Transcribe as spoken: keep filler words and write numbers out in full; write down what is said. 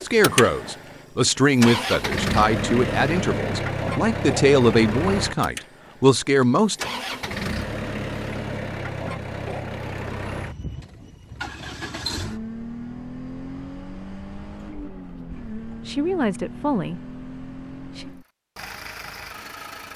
Scarecrows, a string with feathers tied to it at intervals, like the tail of a boy's kite, will scare most. She realized it fully.